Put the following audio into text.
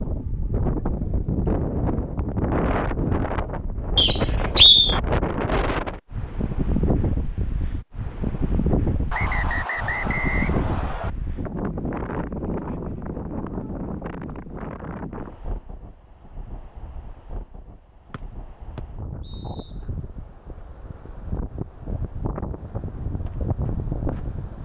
(no speech)